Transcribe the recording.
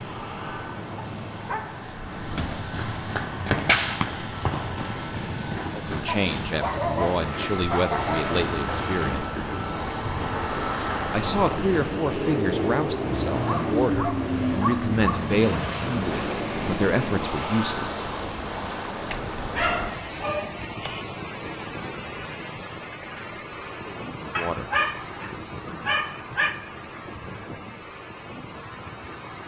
Hoping change after the raw and chilly weather we had lately experienced. I saw 3 or 4 figures rouse themselves in order and recommence bailing feebly, but their efforts were useless. Water.